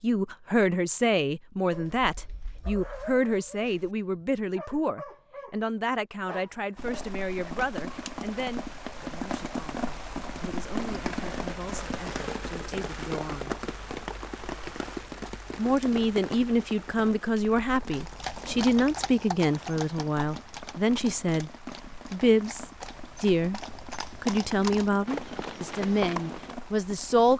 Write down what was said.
You heard her say, more than that, you heard her say that we were bitterly poor. And on that account I tried first to marry your brother, and then... It was only after a convulsive effort that I was able to go on. More to me than even if you'd come because you were happy. She did not speak again for a little while. Then she said, Bibbs, dear, could you tell me about it? Mr. Ming was the sole